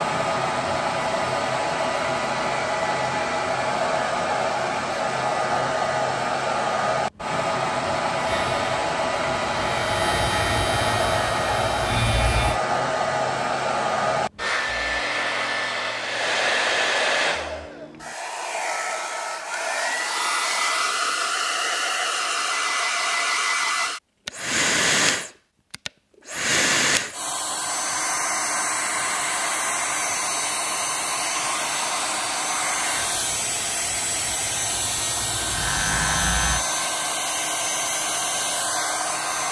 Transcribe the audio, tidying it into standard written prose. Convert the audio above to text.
(no speech)